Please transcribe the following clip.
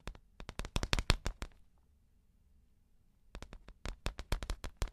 (no speech)